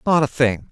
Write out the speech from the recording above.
Not a thing.